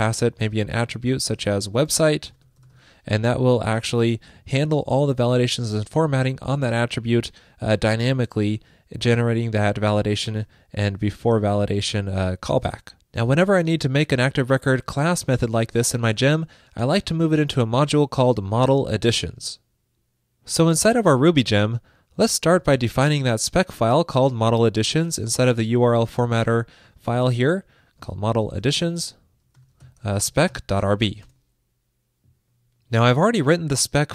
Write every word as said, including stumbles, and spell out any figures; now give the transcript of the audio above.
asset, maybe an attribute such as website, and that will actually handle all the validations and formatting on that attribute uh, dynamically, generating that validation and before validation uh, callback. Now, whenever I need to make an ActiveRecord class method like this in my gem, I like to move it into a module called Model Additions. So inside of our Ruby gem, let's start by defining that spec file called Model Additions inside of the U R L formatter file here called Model Additions uh, spec.rb. Now I've already written the spec